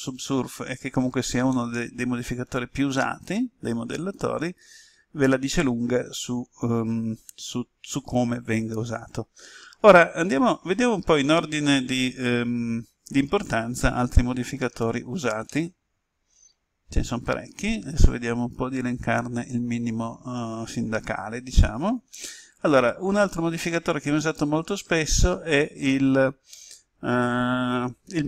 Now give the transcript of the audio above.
Subsurf e che comunque sia uno dei modificatori più usati dai modellatori, ve la dice lunga su come venga usato. Ora vediamo un po' in ordine di importanza altri modificatori usati. Ce ne sono parecchi, adesso vediamo un po' di elencarne il minimo sindacale, diciamo. Allora, un altro modificatore che viene usato molto spesso è il